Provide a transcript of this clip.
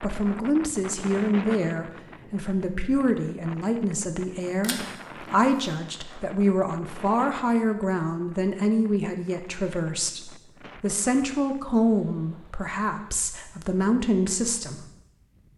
but from glimpses here and there, and from the purity and lightness of the air, I judged that we were on far higher ground than any we had yet traversed, the central comb, perhaps, of the mountain system.